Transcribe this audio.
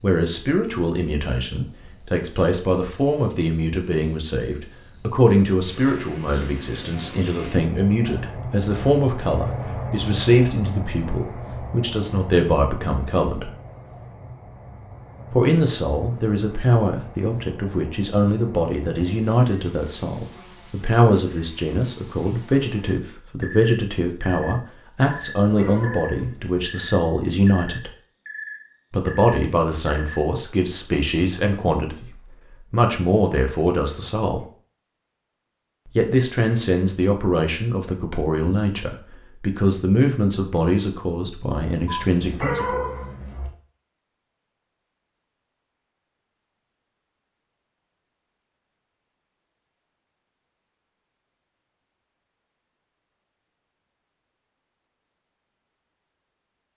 whereas spiritual immutation takes place by the form of the immuter being received according to a spiritual mode of existence into the thing immuted, as the form of colour is received into the pupil, which does not thereby become coloured. For in the soul there is a power, the object of which is only the body that is united to that soul. The powers of this genus are called vegetative, for the vegetative power acts only on the body to which the soul is united. But the body, by the same force, gives species and quantity. Much more, therefore, does the soul. Yet this transcends the operation of the corporeal nature, because the movements of bodies are caused by an extrinsic principle.